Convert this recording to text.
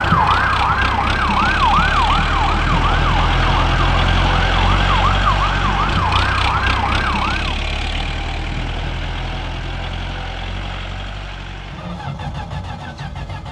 (no speech)